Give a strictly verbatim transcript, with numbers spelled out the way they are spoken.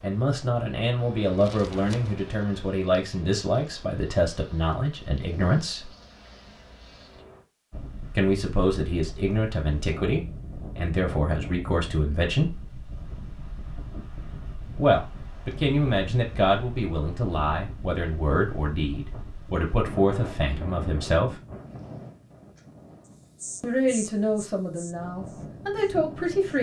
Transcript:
And must not an animal be a lover of learning who determines what he likes and dislikes by the test of knowledge and ignorance? Can we suppose that he is ignorant of antiquity, and therefore has recourse to invention? Well, but can you imagine that God will be willing to lie, whether in word or deed, or to put forth a phantom of himself? Really, to know some of them now, and they talk pretty free.